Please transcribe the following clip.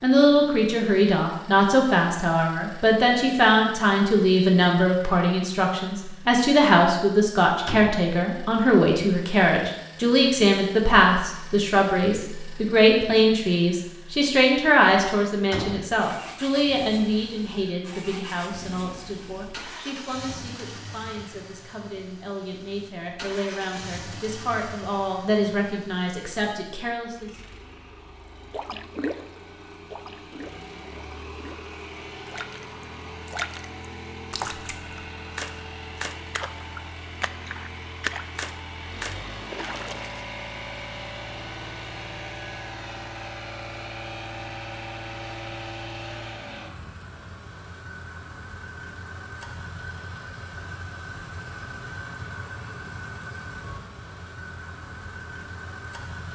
And the little creature hurried on, not so fast, however, but then she found time to leave a number of parting instructions as to the house with the Scotch caretaker on her way to her carriage. Julie examined the paths, the shrubberies, the great plane trees. She straightened her eyes towards the mansion itself. Julie envied and hated the big house and all it stood for. She flung a secret defiance at this coveted and elegant Mayfair that lay around her, this heart of all that is recognized, accepted, carelessly.